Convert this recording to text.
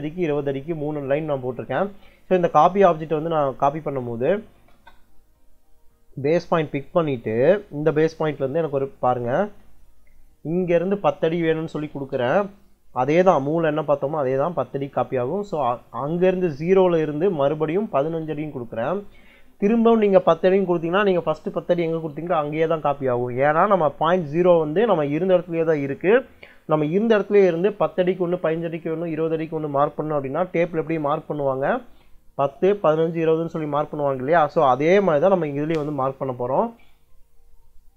அடிக்கு 20 அடிக்கு 3 லைன் நான் போட்டிருக்கேன். ஸோ இந்த காப்பி ஆப்ஜெக்ட் வந்து நான் காப்பி பண்ணும்போது பேஸ் பாயிண்ட் பிக் பண்ணிவிட்டு இந்த பேஸ் பாயிண்ட்லேருந்து எனக்கு ஒரு பாருங்கள் இங்கேருந்து 10 அடி வேணும்னு சொல்லி கொடுக்குறேன். அதே தான் மூளை என்ன பார்த்தோமோ அதே தான் 10 அடி காப்பி ஆகும். ஸோ அங்கேருந்து 0ல் இருந்து மறுபடியும் 15 அடியும் கொடுக்குறேன். திரும்பவும் நீங்கள் 10 அடியும் கொடுத்தீங்கன்னா நீங்கள் ஃபஸ்ட்டு 10 அடி எங்கே கொடுத்தீங்களோ அங்கேயே தான் காப்பி ஆகும். ஏன்னா நம்ம பாயிண்ட் 0 வந்து நம்ம இருந்த இடத்துலையே தான் இருக்குது. நம்ம இருந்த இடத்துலையே இருந்து 10 அடிக்கு ஒன்று 15 அடிக்கு ஒன்று 20 அடிக்கு ஒன்று மார்க் பண்ணோம் அப்படின்னா டேப்பில் எப்படி மார்க் பண்ணுவாங்க 10 15 20ன்னு சொல்லி மார்க் பண்ணுவாங்க இல்லையா. ஸோ அதே மாதிரி தான் நம்ம இதுலேயே வந்து மார்க் பண்ண போகிறோம்.